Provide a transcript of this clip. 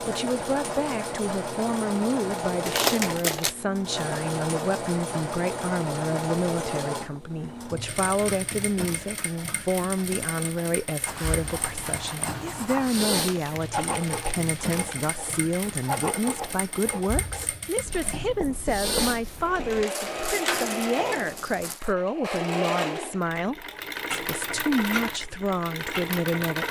but she was brought back to her former mood by the shimmer of the sunshine on the weapons and bright armor of the military company, which followed after the music and formed the honorary escort of the procession. Is there no reality in the penitence thus sealed and witnessed by good works? Mistress Hibbins says my father is the Prince of the Air, cried Pearl with a naughty smile. It was too much throng to admit another